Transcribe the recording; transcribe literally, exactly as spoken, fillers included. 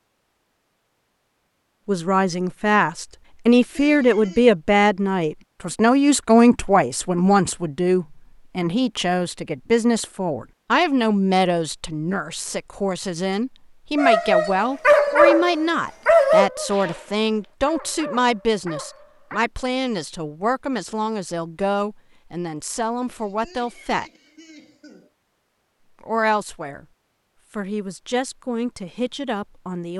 was rising fast, and he feared it would be a bad night. 'Twas no use going twice when once would do, and he chose to get business forward. I have no meadows to nurse sick horses in. He might get well, or he might not. That sort of thing don't suit my business. My plan is to work 'em as long as they'll go, and then sell 'em for what they'll fetch. Or elsewhere. For he was just going to hitch it up on the